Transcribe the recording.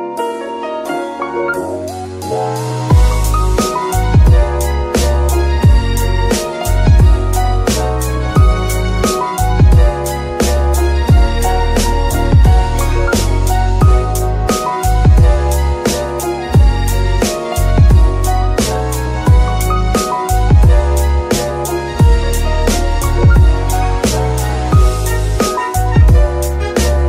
(no speech)